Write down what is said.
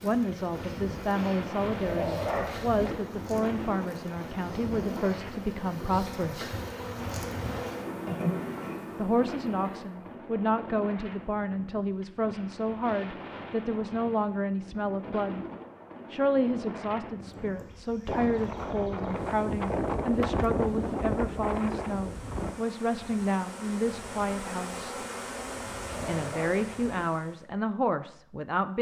One result of this family solidarity was that the foreign farmers in our county were the first to become prosperous. The horses and oxen would not go into the barn until he was frozen so hard that there was no longer any smell of blood. Surely his exhausted spirit, so tired of cold and crowding and the struggle with the ever-falling snow, was resting now in this quiet house. In a very few hours, and the horse, without